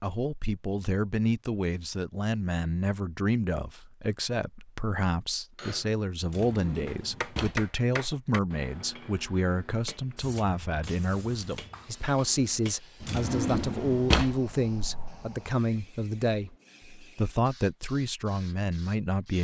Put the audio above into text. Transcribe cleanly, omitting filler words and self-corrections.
a whole people there beneath the waves that landman never dreamed of, except, perhaps, the sailors of olden days, with their tales of mermaids, which we are accustomed to laugh at in our wisdom. His power ceases, as does that of all evil things, at the coming of the day. The thought that 3 strong men might not be